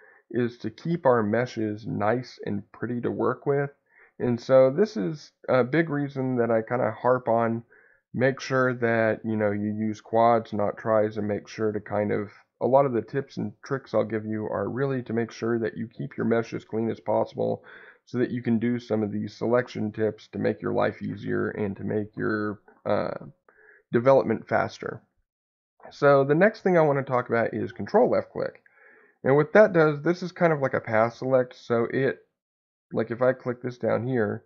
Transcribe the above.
is to keep our meshes nice and pretty to work with. And so this is a big reason that I kind of harp on, make sure that, you know, you use quads, not tries, and make sure to kind of, a lot of the tips and tricks I'll give you are really to make sure that you keep your mesh as clean as possible so that you can do some of these selection tips to make your life easier and to make your development faster. So the next thing I want to talk about is control left click. And what that does, this is kind of like a path select. So it, like if I click this down here,